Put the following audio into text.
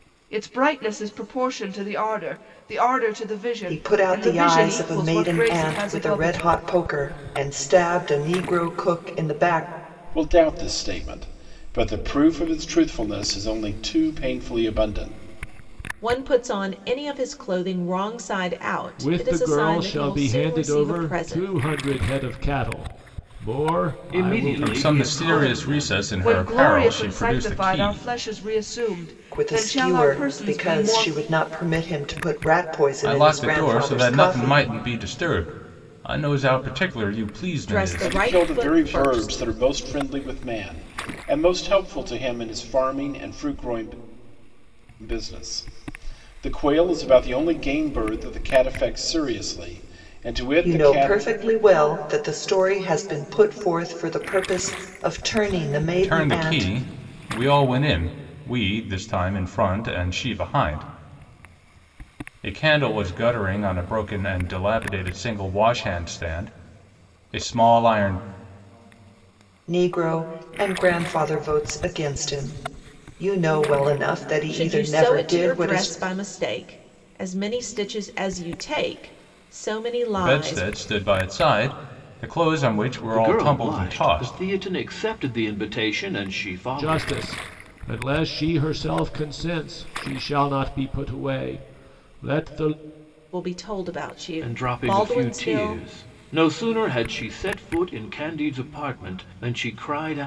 Its brightness is proportioned to the ardor to the vision. He put out the eyes of a maiden ant with a red-hot poker and stabbed a Negro cook in the back. We'll doubt this statement, but the proof of its truthfulness is only too painfully abundant. One puts on any of his clothing wrong side out. With the girl shall be handed over 200 head of cattle. More immediately. From some mysterious recess in her apparel, she produced the key. Our flesh is reassumed. With a skewer, because she would not permit him to put rat poison in his grandfather's coffee. I locked the door so that nothing mightn't be disturbed. I knows how particular you pleased me is. To kill the very birds that are most friendly with man, and most helpful to him in his farming and fruit-growing business. The quail is about the only game bird that the cat affects seriously, and to it you know perfectly well that the story has been put forth for the purpose of turning the maiden ant. Turn the key. We all went in. We, this time, in front, and she behind. A candle was guttering on a broken and dilapidated single wash-hand stand. A small iron Negro, and grandfather votes against him. You know well enough that he either never did what is by mistake. As many stitches as you take, so many lies. The bedstead stood by its side, the clothes on which were all tumbled and tossed. The Theatin accepted the invitation, and she followed. Justice, unless she herself consents, she shall not be put away. Let the will be told about you. And dropping a few tears. No sooner had she set foot in Candide's apartment than she cried out.